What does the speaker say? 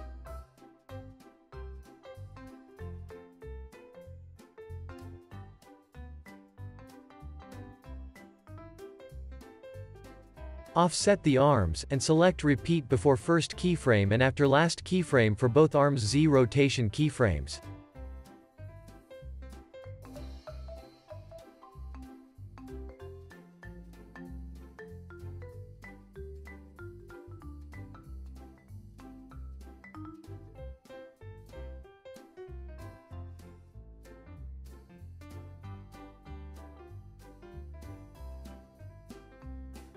Offset the arms, and select Repeat before first keyframe and after last keyframe for both arms Z rotation keyframes.